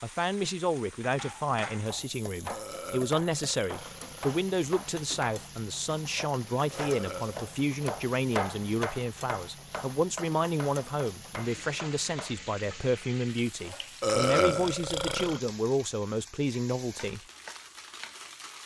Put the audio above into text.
I found Mrs. Ulrich without a fire in her sitting room. It was unnecessary. The windows looked to the south and the sun shone brightly in upon a profusion of geraniums and European flowers, at once reminding one of home and refreshing the senses by their perfume and beauty. The merry voices of the children were also a most pleasing novelty.